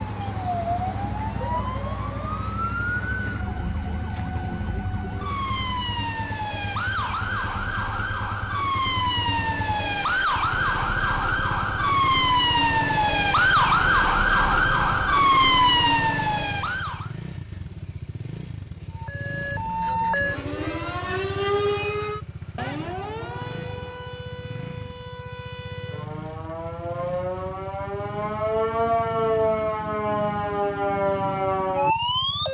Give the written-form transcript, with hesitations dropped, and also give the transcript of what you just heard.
(no speech)